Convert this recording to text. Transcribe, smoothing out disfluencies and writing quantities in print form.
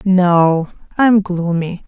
No, I'm gloomy.